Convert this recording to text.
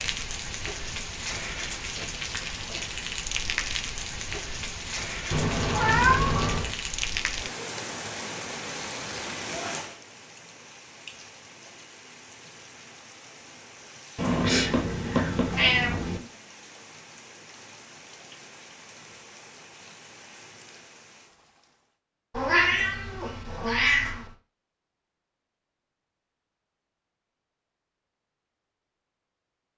(no speech)